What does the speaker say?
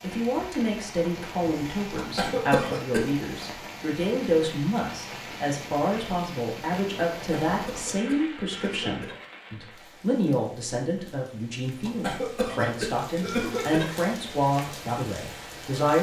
If you want to make steady column topers out of your leaders, your daily dose must, as far as possible, average up to that same prescription. Lineal descendant of Eugene Field, Frank Stockton, and Francois Rabelais, desire